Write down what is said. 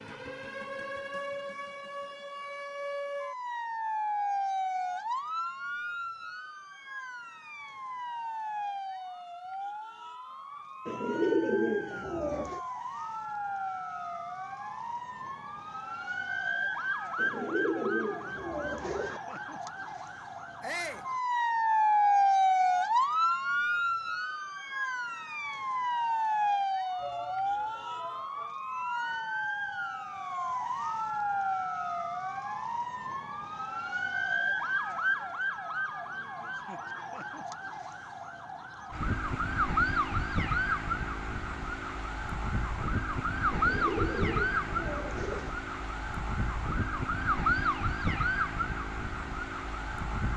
(no speech)